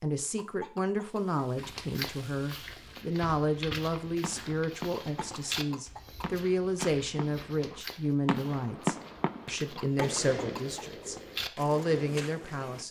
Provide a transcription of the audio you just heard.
and a secret, wonderful knowledge came to her, the knowledge of lovely spiritual ecstasies, the realization of rich human delights, worshipped in their several districts, all living in their palaces